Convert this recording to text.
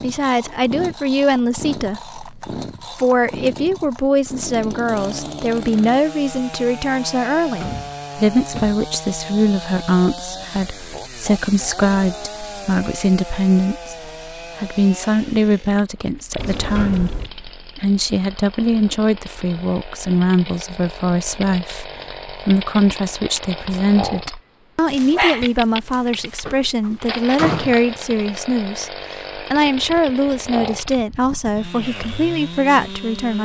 Besides, I do it for you and Lisita. For if you were boys instead of girls, there would be no reason to return so early." Limits by which this rule of her aunt's had circumscribed Margaret's independence had been silently rebelled against at the time, and she had doubly enjoyed the free walks and rambles of her forest life, from the contrast which they presented. I saw immediately by my father's expression that the letter carried serious news, and I am sure Louis noticed it also, for he completely forgot to return my